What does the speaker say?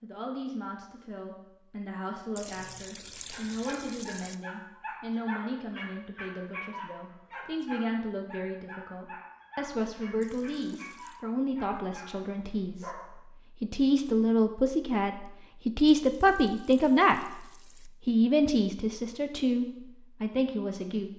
with all these mouths to fill, and the house to look after, and no one to do the mending, and no money coming in to pay the butcher's bill, things began to look very difficult. As was Roberto Lee's, for only thoughtless children tease. He teased the little pussy cat, he teased the puppy, think of that! He even teased his sister too, I think he was a goot.